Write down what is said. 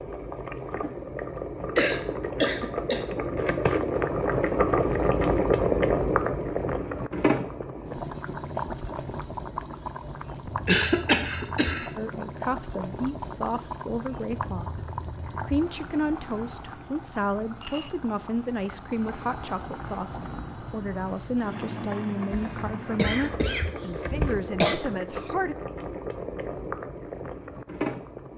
Cuffs of deep, soft, silver gray fox. Cream chicken on toast, fruit salad, toasted muffins, and ice cream with hot chocolate sauce, ordered Allison after studying the menu card for a moment. Fingers and hit them as hard.